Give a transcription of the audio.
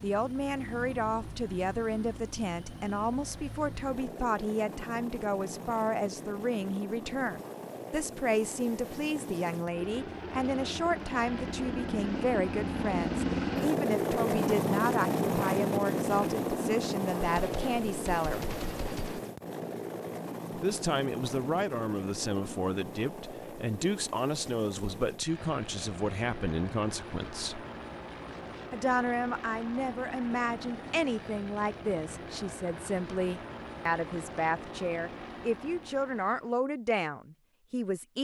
The old man hurried off to the other end of the tent, and almost before Toby thought he had time to go as far as the ring, he returned. This praise seemed to please the young lady, and in a short time the two became very good friends, even if Toby did not occupy a more exalted position than that of candy seller. This time it was the right arm of the semaphore that dipped, and Duke's honest nose was but too conscious of what happened in consequence. "Adoniram, I never imagined anything like this," she said simply, out of his bath chair. "If you children aren't loaded down." He was